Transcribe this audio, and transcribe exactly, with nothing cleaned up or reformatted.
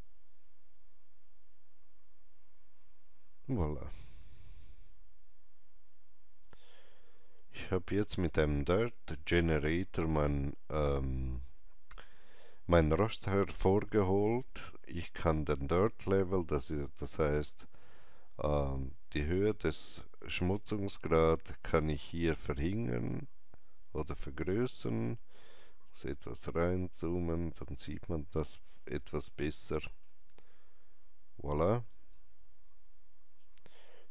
Voilà. Ich habe jetzt mit dem Dirt Generator mein, ähm, mein Raster hervorgeholt. Ich kann den Dirt Level, das, ist, das heißt ähm, die Höhe des Schmutzungsgrad, kann ich hier verringern oder vergrößern. Ich muss etwas reinzoomen, dann sieht man das etwas besser. Voilà.